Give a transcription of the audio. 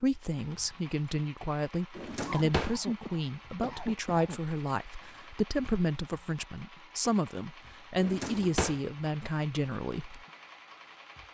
"3 things," he continued quietly. "An imprisoned queen about to be tried for her life, the temperament of a Frenchman, some of them, and the idiocy of mankind generally."